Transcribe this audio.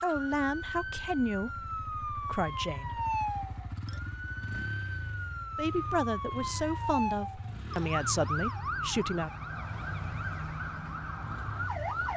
"Oh, Lamb, how can you?" cried Jane. "Baby brother that we're so fond of," Lammy had suddenly, shooting up.